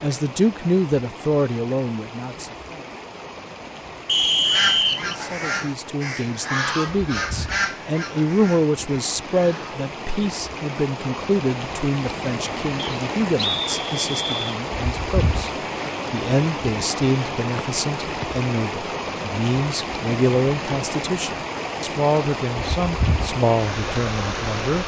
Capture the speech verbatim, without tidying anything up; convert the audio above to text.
as the Duke knew that authority alone would not suffice, subtleties to engage them to obedience, and a rumor which was spread that peace had been concluded between the French king and the Huguenots assisted him in his purpose. The end they esteemed beneficent and noble, the means regular and constitutional. Small but in some small determinate number,